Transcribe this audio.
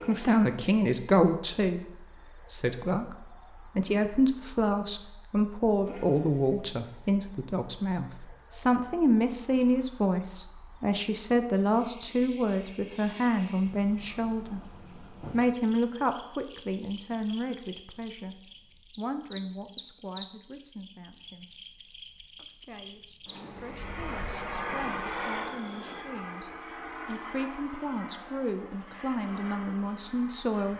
"Confound the king and his gold too," said Gluck, and he opened the flask and poured all the water into the dog's mouth. Something in Miss Celia's voice, as she said the last two words with her hand on Ben's shoulder, made him look up quickly and turn red with pleasure, wondering what the squire had written about him. Gluck gazed at the fresh grass spraying beside the new streams, and creeping plants grew and climbed among the moistened soil